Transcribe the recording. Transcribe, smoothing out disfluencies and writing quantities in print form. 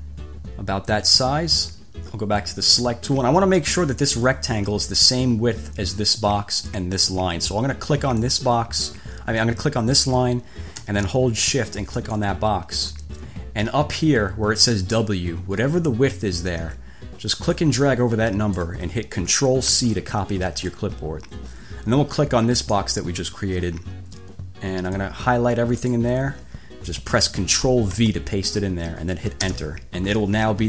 about that size. I'll go back to the select tool, and I want to make sure that this rectangle is the same width as this box and this line. So I'm going to click on this box, I'm going to click on this line, and then hold shift and click on that box. And up here where it says W, whatever the width is there, just click and drag over that number and hit Control-C to copy that to your clipboard. And then we'll click on this box that we just created, and I'm going to highlight everything in there. Just press Control-V to paste it in there, and then hit Enter. And it'll now be